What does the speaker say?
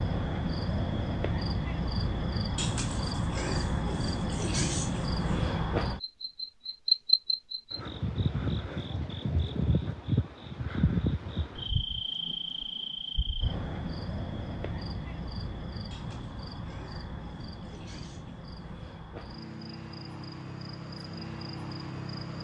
(no speech)